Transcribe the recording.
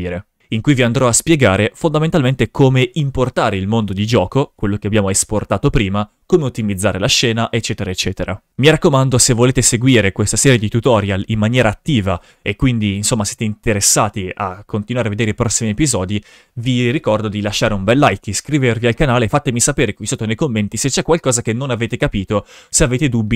in cui vi andrò a spiegare fondamentalmente come importare il mondo di gioco, quello che abbiamo esportato prima, come ottimizzare la scena, eccetera eccetera. Mi raccomando, se volete seguire questa serie di tutorial in maniera attiva e quindi insomma siete interessati a continuare a vedere i prossimi episodi, vi ricordo di lasciare un bel like, iscrivervi al canale e fatemi sapere qui sotto nei commenti se c'è qualcosa che non avete capito, se avete dubbi